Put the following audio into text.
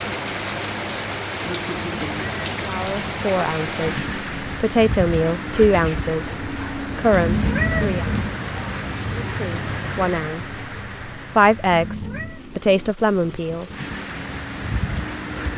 Flour 4 ounces, potato meal 2 ounces, currants 3 ounces, fruits 1 ounce, 5 eggs, a taste of lemon peel.